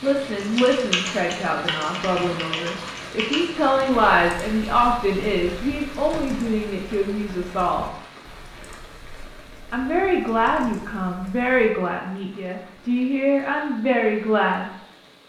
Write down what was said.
Listen, cried Kavanagh, bubbling over. If he's telling lies, and he often is, he is only doing it to amuse us all. I'm very glad you've come, very glad, Mitya. Do you hear? I'm very glad.